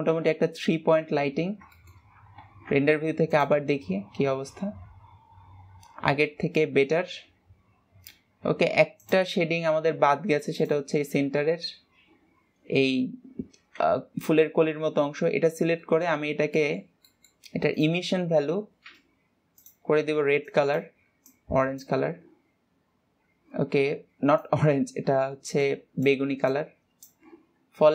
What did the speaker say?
মোটামুটি একটা 3 point lighting. Render view থেকে আবার দেখি কি অবস্থা, আগের থেকে বেটার। ওকে, একটা শেডিং আমাদের বাদ গেছে, সেটা হচ্ছে এই সেন্টারের এই ফুলের কলির মতো অংশ। এটা সিলেক্ট করে আমি এটার ইমিশন ভ্যালু করে দেব red colour, orange colour. Okay, not orange, এটা হচ্ছে বেগুনি কালার।